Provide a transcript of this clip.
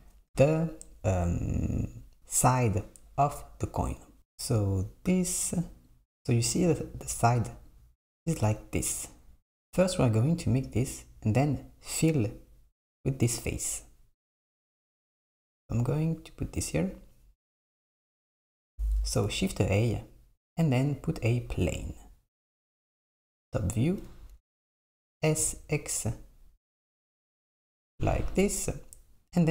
the side of the coin. So you see that the side is like this. First we're going to make this and then fill with this face. I'm going to put this here. So Shift A and then put a plane. Top view, SX like this,